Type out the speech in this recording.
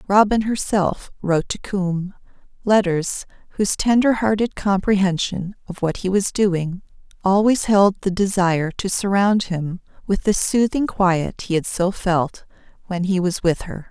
Robin herself wrote to Coombe letters whose tender-hearted comprehension of what he was doing always held the desire to surround him with the soothing quiet he had so felt when he was with her.